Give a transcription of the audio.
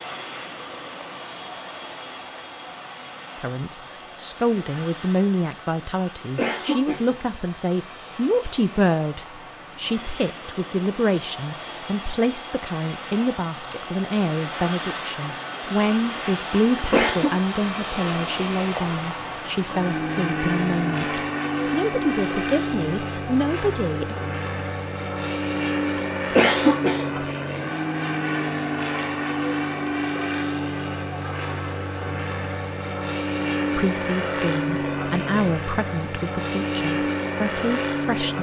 Parents, scolding with demoniac vitality, she would look up and say, "Naughty bird!" She picked with deliberation and placed the currants in the basket with an air of benediction. When, with blue petal under her pillow, she lay down, she fell asleep in a moment. "Nobody will forgive me, nobody." Precedes dawn, an hour pregnant with the future. Freshness